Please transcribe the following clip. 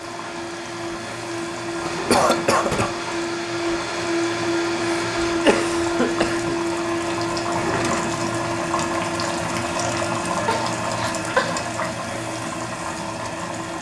(no speech)